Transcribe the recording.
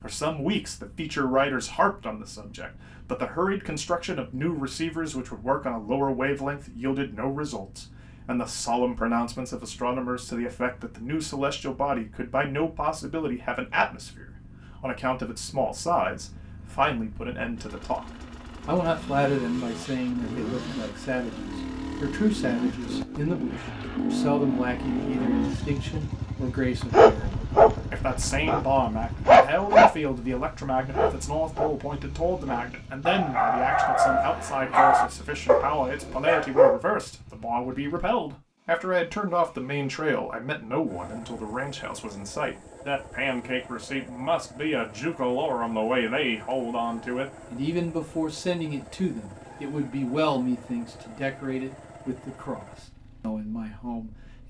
For some weeks, the feature writers harped on the subject, but the hurried construction of new receivers which would work on a lower wavelength yielded no results, and the solemn pronouncements of astronomers to the effect that the new celestial body could by no possibility have an atmosphere, on account of its small size, finally put an end to the talk. I will not flatter them by saying that they looked like savages, for true savages, in the bush, are seldom lacking either in distinction or grace of bearing. If that same bar magnet had held in the field of the electromagnet with its north pole pointed toward the magnet, and then, by the action of some outside force of sufficient power, its polarity were reversed, the bar would be repelled. After I had turned off the main trail, I met no one until the ranch house was in sight. That pancake receipt must be a Jucalorum the way they hold on to it. And even before sending it to them, it would be well, methinks, to decorate it with the cross. In my home,